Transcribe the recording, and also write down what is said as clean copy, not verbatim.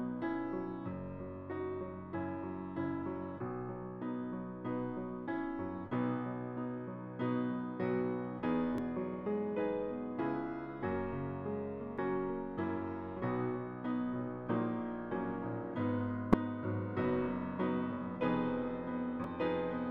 (no speech)